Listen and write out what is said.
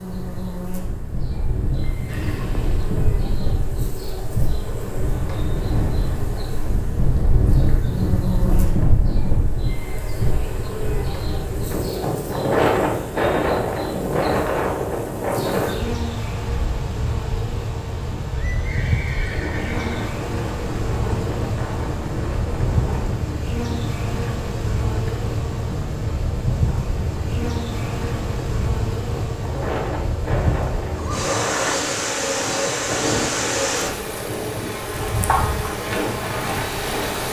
(no speech)